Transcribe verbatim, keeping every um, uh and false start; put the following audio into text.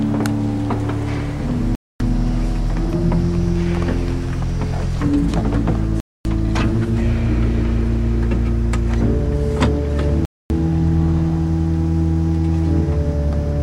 (no speech)